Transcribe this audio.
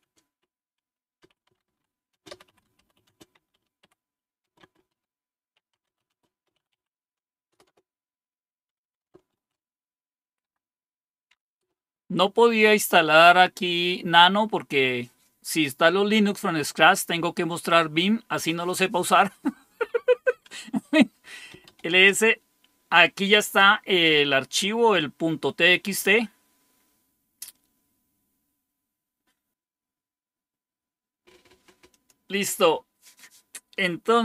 No podía instalar aquí Nano porque si instalo Linux from scratch tengo que mostrar Vim, así no lo sepa usar. ls, aquí ya está el archivo, el .txt. Listo. Entonces